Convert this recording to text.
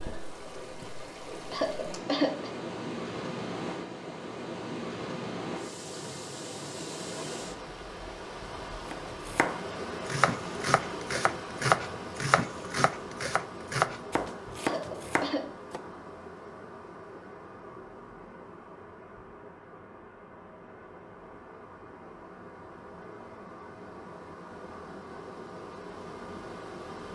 (no speech)